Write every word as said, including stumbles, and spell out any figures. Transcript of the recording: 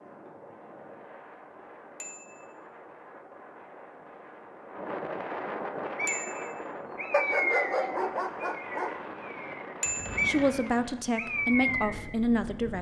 She was about to tack and make off in another direction.